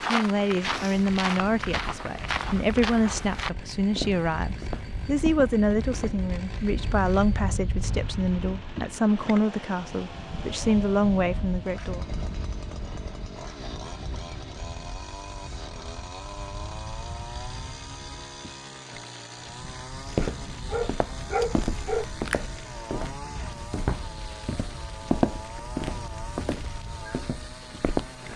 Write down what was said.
young ladies are in the minority at this way, and everyone is snapped up as soon as she arrives. Lizzie was in a little sitting room, reached by a long passage with steps in the middle, at some corner of the castle, which seemed a long way from the great door.